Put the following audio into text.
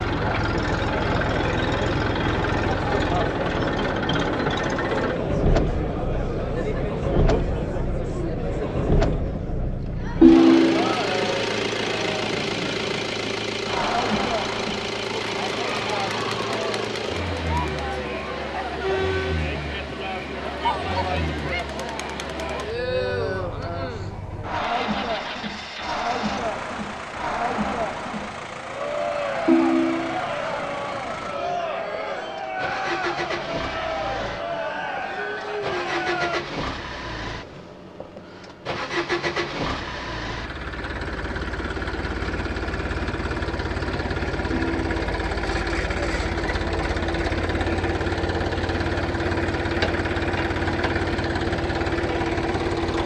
(no speech)